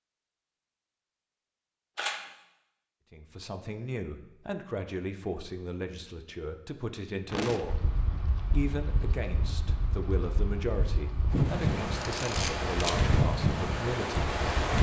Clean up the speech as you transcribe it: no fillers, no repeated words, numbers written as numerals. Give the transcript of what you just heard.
for something new and gradually forcing the legislature to put it into law, even against the will of the majority and against the sentiment of a large class of the community.